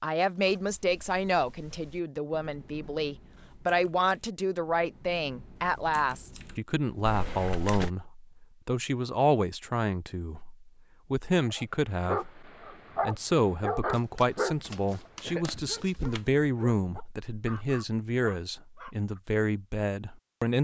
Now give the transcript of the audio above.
"I have made mistakes, I know," continued the woman feebly, "but I want to do the right thing at last." She couldn't laugh all alone, though she was always trying to. With him she could have, and so have become quite sensible. She was to sleep in the very room that had been his and Vera's, in the very bed. For an